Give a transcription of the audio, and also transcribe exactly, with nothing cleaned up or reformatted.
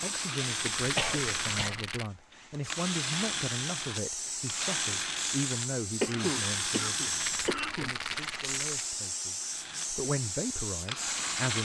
Oxygen is the great purifier of the blood, and if one does not get enough of it, he suffers, even though he breathes more impurity. It treats the lowest places. But when vaporized, as in